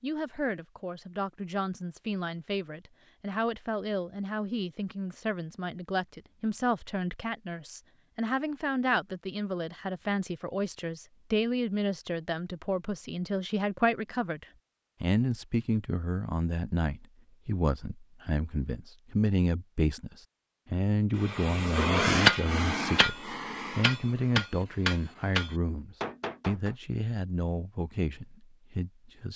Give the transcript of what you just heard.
You have heard, of course, of Dr. Johnson's feline favourite, and how it fell ill, and how he, thinking the servants might neglect it, himself turned cat nurse, and having found out that the invalid had a fancy for oysters, daily administered them to poor pussy until she had quite recovered. And in speaking to her on that night, he wasn't, I am convinced, committing a baseness, and you would go on writing to each other in secret, and committing adultery in hired rooms, that she had no vocation. It just